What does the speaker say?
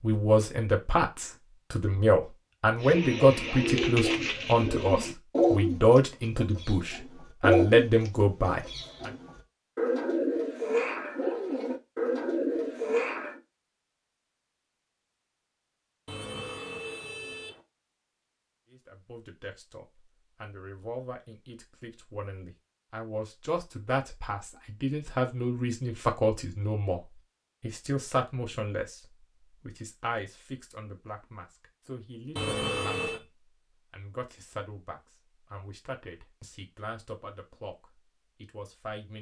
we was in the path to the mill, and when they got pretty close onto us, we dodged into the bush and let them go by. Above the desktop, and the revolver in it clicked warningly. I was just to that pass. I didn't have no reasoning faculties no more. He still sat motionless, with his eyes fixed on the black mask. So he lit up his lantern and got his saddlebags, and we started. He glanced up at the clock. It was 5 minutes.